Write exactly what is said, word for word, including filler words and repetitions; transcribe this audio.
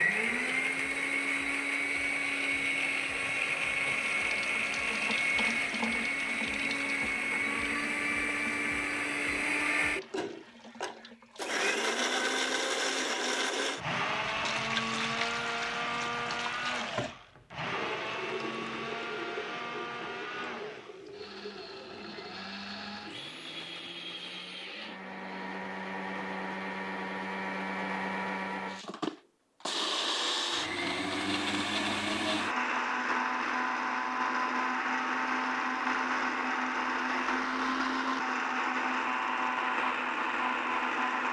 (no speech)